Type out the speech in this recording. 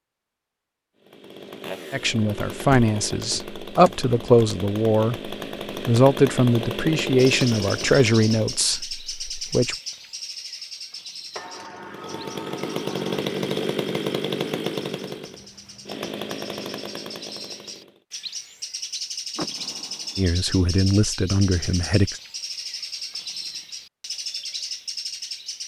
Action with our finances up to the close of the war resulted from the depreciation of our treasury notes, which who had enlisted under him had